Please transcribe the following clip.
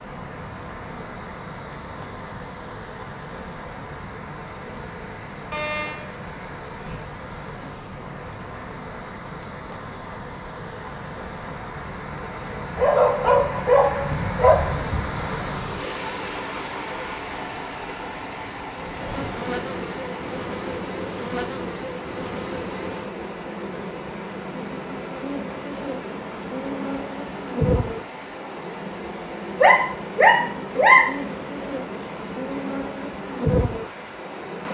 (no speech)